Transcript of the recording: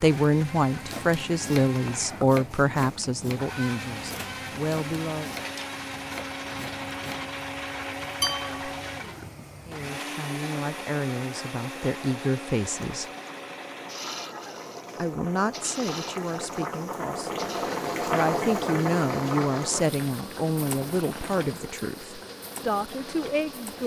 They were in white, fresh as lilies, or perhaps as little angels, well beloved. Hair shining like arrows about their eager faces. I will not say that you are speaking falsely, but I think you know you are setting out only a little part of the truth. Daughter to a